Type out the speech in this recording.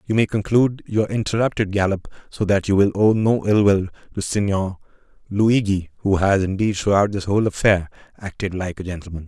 You may conclude your interrupted gallop so that you will owe no ill will to Signor Luigi, who has indeed throughout this whole affair acted like a gentleman.